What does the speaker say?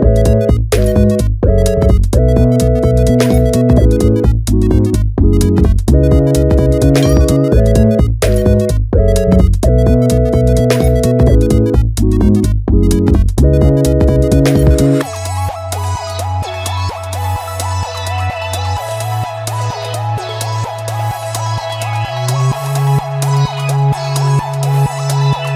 (no speech)